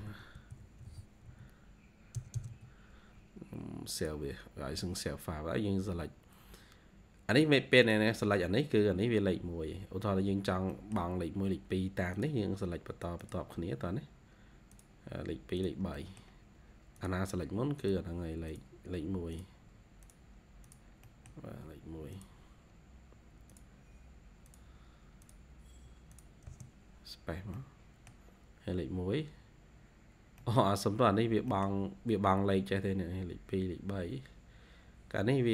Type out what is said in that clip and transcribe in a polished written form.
เซลเบียไอ้ซึ่งเซลฟ้าแล้วยังสลัดอันนี้ไม่เป็นนะสลัดอันนี้คืออันนี้เป็นเหล็กมวยอุทธรณ์ยังจังบางเหล็กมวยเหล็กปีตามนี่ยังสลัดประตอบคนนี้ตอนนี้เหล็กปีเหล็กใบอันนั้นสลัดม้วนคือทางไงเหล็กมวยเหล็กมวยสเปมเหล็กมวยสมตอนนี้việc bằng lấy cho thế này lịch pi lịch 7 cả này